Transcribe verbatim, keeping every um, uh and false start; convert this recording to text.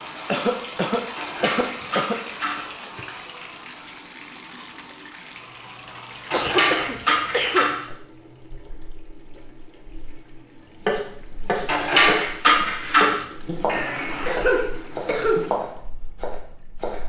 (no speech)